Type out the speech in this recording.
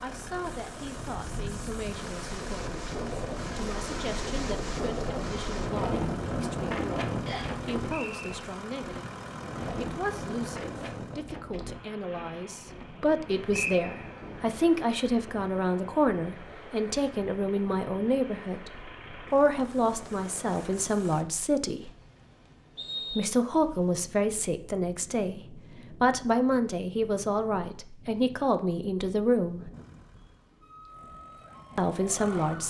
I saw that he thought the information was important. To my suggestion that the good condition of body was to be ignored, he imposed a strong negative. It was elusive, difficult to analyze, but it was there. I think I should have gone around the corner and taken a room in my own neighborhood, or have lost myself in some large city. Mr. Holcomb was very sick the next day, but by Monday he was all right, and he called me into the room. In some large